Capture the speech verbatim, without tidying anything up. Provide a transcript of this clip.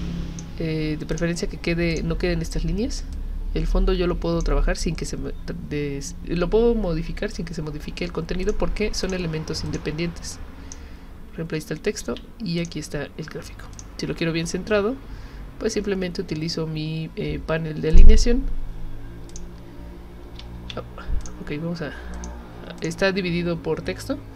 eh, de preferencia que quede, no queden estas líneas. El fondo yo lo puedo trabajar sin que se de, lo puedo modificar sin que se modifique el contenido, porque son elementos independientes. Por ejemplo, ahí está el texto y aquí está el gráfico. Si lo quiero bien centrado, pues simplemente utilizo mi eh, panel de alineación. Oh, ok, vamos a... Está dividido por texto.